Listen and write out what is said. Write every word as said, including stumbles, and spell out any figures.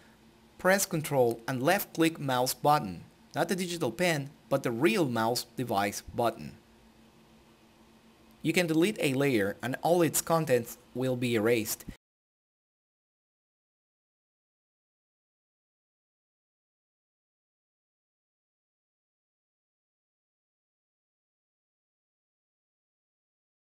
Press Control and left-click mouse button, not the digital pen, but the real mouse device button. You can delete a layer and all its contents will be erased.